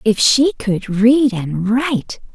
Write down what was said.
If she could read and write,